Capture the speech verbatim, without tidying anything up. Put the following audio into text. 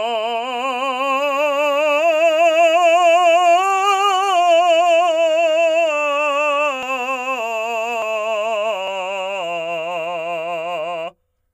(no speech)